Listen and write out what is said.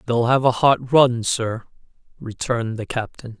"They'll have a hot run, sir," returned the captain.